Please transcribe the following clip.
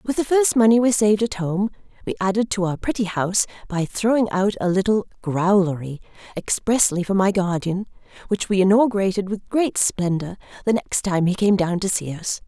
With the first money we saved at home, we added to our pretty house by throwing out a little growlery, expressly for my guardian, which we inaugurated with great splendour the next time he came down to see us.